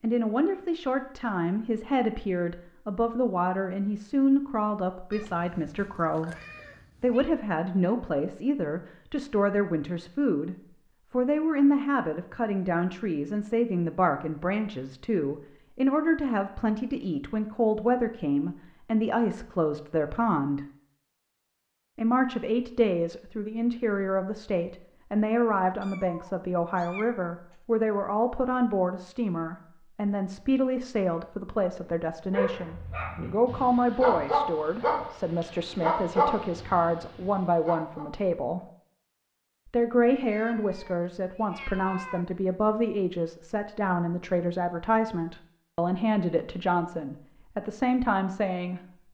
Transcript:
and in a wonderfully short time his head appeared above the water, and he soon crawled up beside Mr. Crow. They would have had no place either to store their winter's food, for they were in the habit of cutting down trees and saving the bark and branches too, in order to have plenty to eat when cold weather came and the ice closed their pond. A march of 8 days through the interior of the state, and they arrived on the banks of the Ohio River, where they were all put on board a steamer, and then speedily sailed for the place of their destination. "Go call my boy, steward," said Mr. Smith as he took his cards one by one from the table. Their gray hair and whiskers at once pronounced them to be above the ages set down in the trader's advertisement, and handed it to Johnson, at the same time saying,